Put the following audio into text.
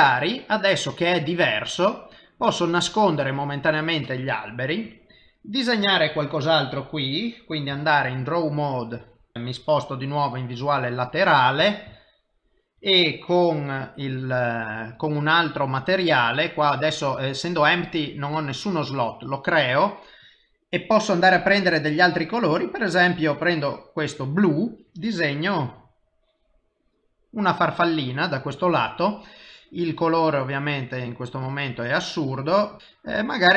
Adesso che è diverso, posso nascondere momentaneamente gli alberi, disegnare qualcos'altro qui, quindi andare in Draw Mode, mi sposto di nuovo in visuale laterale e con un altro materiale, qua adesso essendo empty non ho nessuno slot, lo creo e posso andare a prendere degli altri colori. Per esempio prendo questo blu, disegno una farfallina da questo lato. Il colore ovviamente in questo momento è assurdo, magari